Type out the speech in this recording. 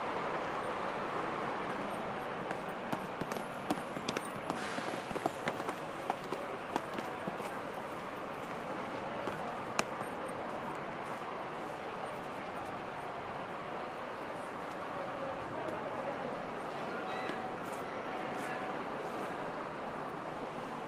(no speech)